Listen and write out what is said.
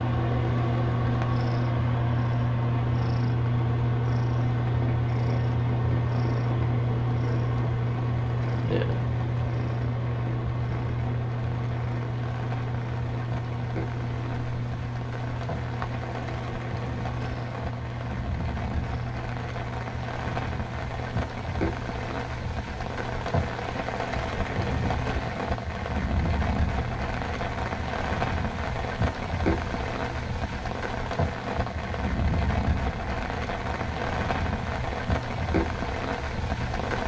(no speech)